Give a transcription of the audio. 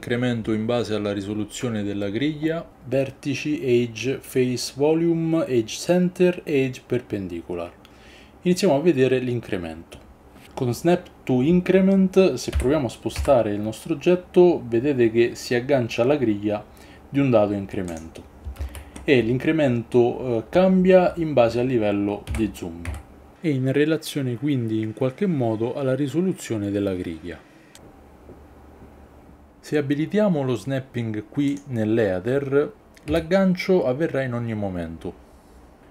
Incremento in base alla risoluzione della griglia, vertici, edge, face, volume, edge center, edge perpendicular. Iniziamo a vedere l'incremento. Con Snap to Increment, se proviamo a spostare il nostro oggetto, vedete che si aggancia alla griglia di un dato incremento. E l'incremento cambia in base al livello di zoom e in relazione quindi in qualche modo alla risoluzione della griglia. Se abilitiamo lo snapping qui nell'Eather, l'aggancio avverrà in ogni momento.